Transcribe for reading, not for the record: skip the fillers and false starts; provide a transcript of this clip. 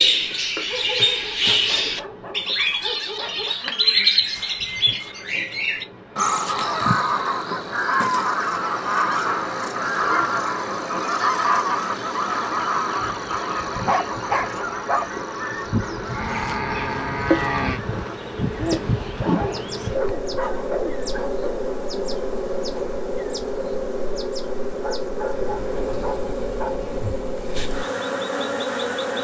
(no speech)